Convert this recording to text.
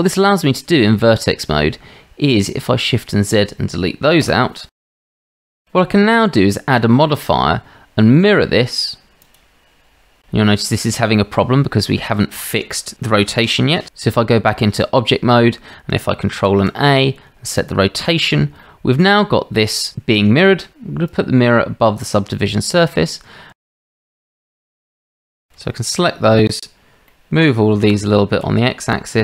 What this allows me to do in vertex mode is, if I Shift and Z and delete those out, what I can now do is add a modifier and mirror this. You'll notice this is having a problem because we haven't fixed the rotation yet. So if I go back into object mode, and if I Control and A and set the rotation, we've now got this being mirrored. I'm going to put the mirror above the subdivision surface. So I can select those, move all of these a little bit on the X-axis,